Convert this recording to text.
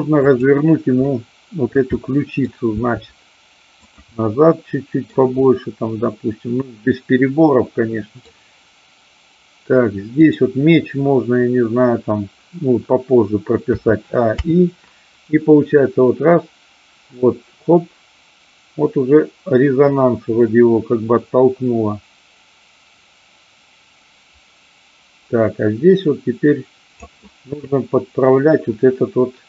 Нужно развернуть ему вот эту ключицу, значит, назад чуть-чуть побольше, там, допустим, ну, без переборов, конечно. Так, здесь вот меч можно, я не знаю, там, ну, попозже прописать и получается вот раз, вот, хоп, вот уже резонанс вроде его как бы оттолкнуло. Так, а здесь вот теперь нужно подправлять вот этот вот